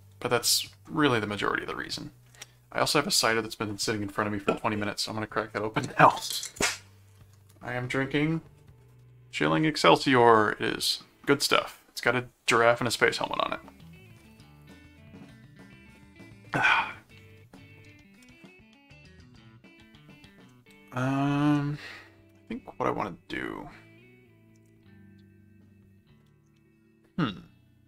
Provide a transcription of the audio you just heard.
but that's really the majority of the reason. I also have a cider that's been sitting in front of me for 20 minutes, so I'm going to crack that open now. I am drinking Chilling Excelsior. It is good stuff. It's got a giraffe and a space helmet on it. I think what I want to do...